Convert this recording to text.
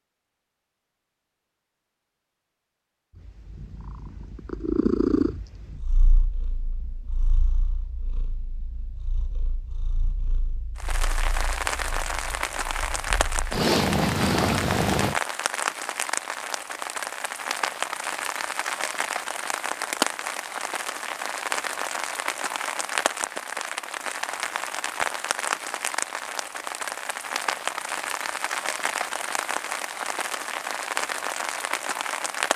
(no speech)